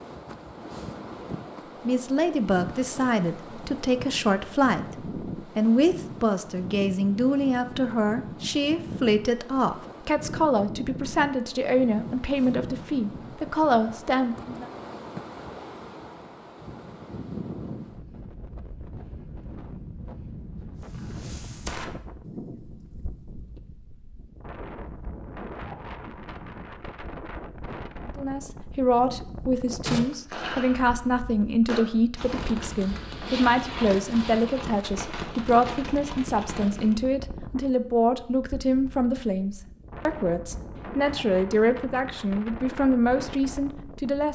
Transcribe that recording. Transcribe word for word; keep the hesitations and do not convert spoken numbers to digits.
Miss Ladybug decided to take a short flight, and with Buster gazing dully after her, she flitted off. Cat's collar to be presented to the owner on payment of the fee. The collar stamped he wrought with his tools, having cast nothing into the heat but the pigskin. With mighty blows and delicate touches he brought thickness and substance into it, until the board looked at him from the flames. Backwards. Naturally the reproduction would be from the most recent to the last.